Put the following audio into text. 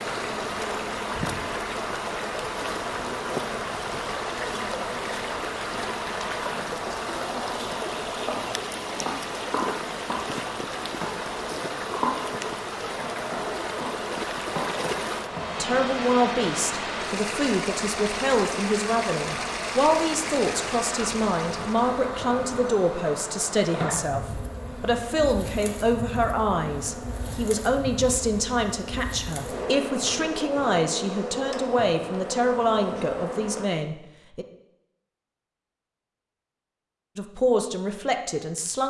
Terrible wild beast, for the food that is withheld from his ravening. While these thoughts crossed his mind, Margaret clung to the doorpost to steady herself. But a film came over her eyes. He was only just in time to catch her. If with shrinking eyes she had turned away from the terrible anger of these men, it would have paused and reflected and slung